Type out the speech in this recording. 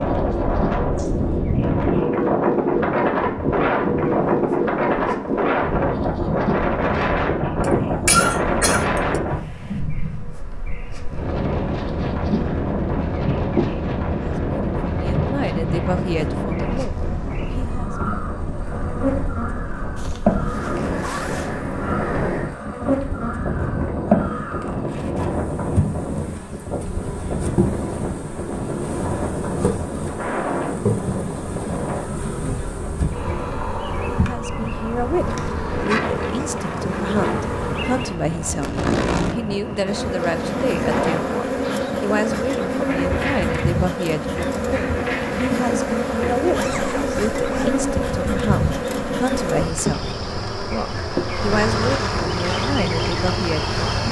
Des barrières de fond. Has been here already. With the instinct of a hunting by himself, he knew that I should arrive today at the airport. He was waiting for me inside at the barrière de fond. He has been here already, with the instinct of a hunting by himself. He was waiting for me at the barrière.